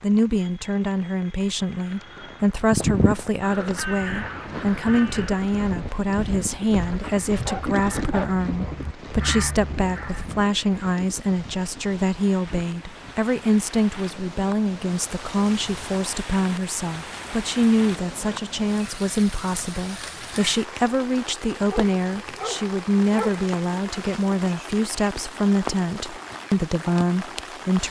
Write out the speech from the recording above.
The Nubian turned on her impatiently and thrust her roughly out of his way, and coming to Diana put out his hand as if to grasp her arm, but she stepped back with flashing eyes and a gesture that he obeyed. Every instinct was rebelling against the calm she forced upon herself, but she knew that such a chance was impossible. If she ever reached the open air, she would never be allowed to get more than a few steps from the tent. The divan,